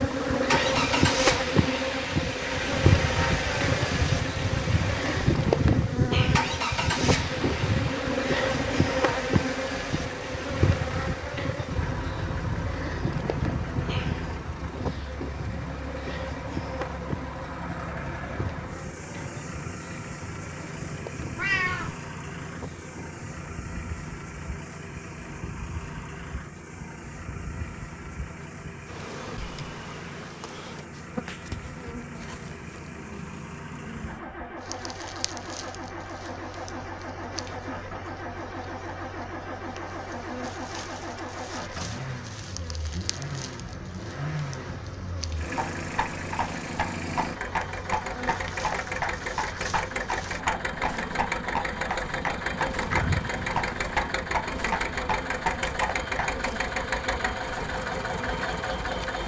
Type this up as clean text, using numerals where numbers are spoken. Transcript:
(no speech)